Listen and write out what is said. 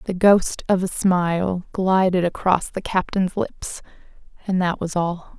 The ghost of a smile glided across the captain's lips, and that was all.